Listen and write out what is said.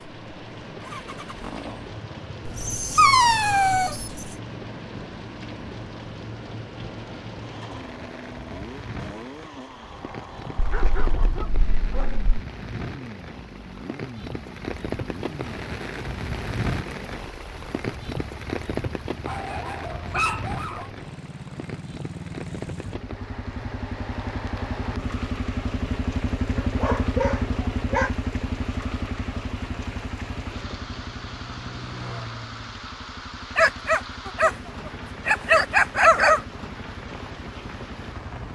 (no speech)